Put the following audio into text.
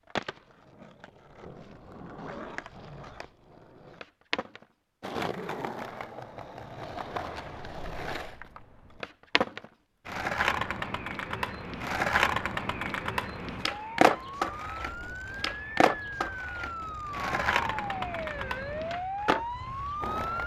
(no speech)